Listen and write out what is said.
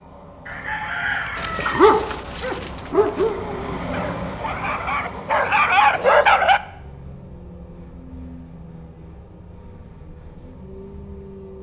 (no speech)